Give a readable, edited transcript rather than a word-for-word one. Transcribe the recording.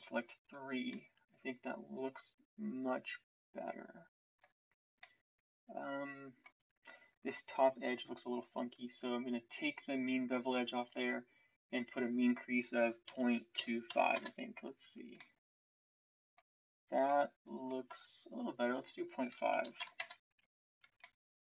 select 3. I think that looks much better. This top edge looks a little funky, so I'm going to take the mean bevel edge off there and put a mean crease of 0.25, I think. Let's see. That looks a little better. Let's do 0.5.